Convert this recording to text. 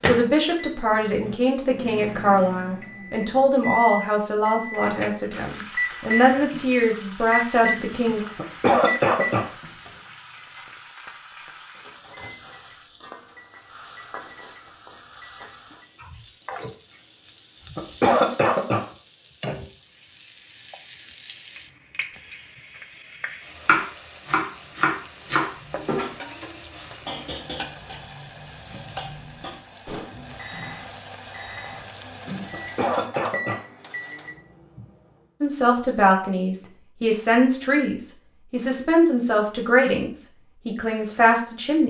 So the bishop departed and came to the king at Carlisle, and told him all how Sir Launcelot answered him. And then the tears burst out of the king's himself to balconies, he ascends trees, he suspends himself to gratings, he clings fast to chimneys.